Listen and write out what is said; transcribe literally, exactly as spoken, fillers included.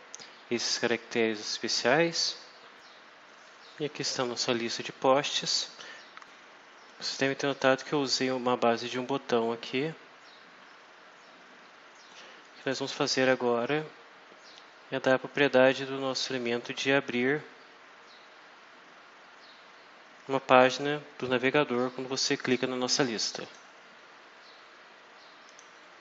esses caracteres especiais. E aqui está a nossa lista de posts. Vocês devem ter notado que eu usei uma base de um botão aqui. O que nós vamos fazer agora é dar a propriedade do nosso elemento de abrir uma página do navegador quando você clica na nossa lista.